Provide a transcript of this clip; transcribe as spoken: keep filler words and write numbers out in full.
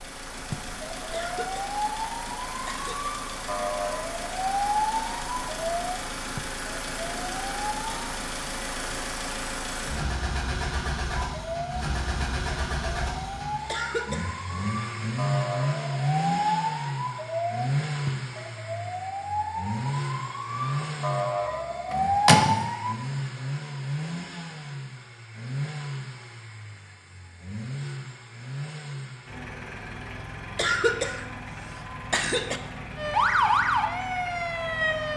(no speech)